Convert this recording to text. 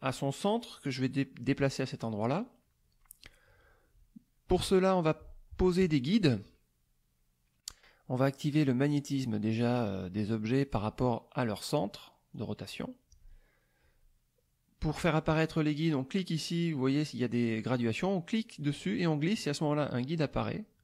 à son centre que je vais déplacer à cet endroit-là. Pour cela, on va poser des guides. On va activer le magnétisme déjà des objets par rapport à leur centre de rotation. Pour faire apparaître les guides, on clique ici, vous voyez s'il y a des graduations, on clique dessus et on glisse et à ce moment-là un guide apparaît.